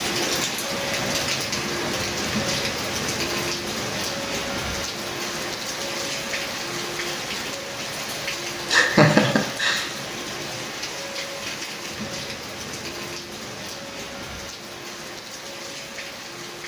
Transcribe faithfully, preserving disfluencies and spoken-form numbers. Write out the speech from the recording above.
(no speech)